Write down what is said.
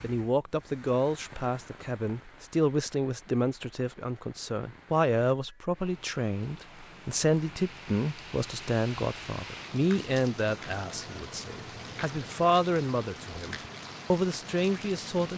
Then he walked up the gulch past the cabin, still whistling with demonstrative unconcern. Squire was properly trained, and Sandy Tipton was to stand godfather. "Me and that ass," he would say, "has been father and mother to him. Over the strangely assorted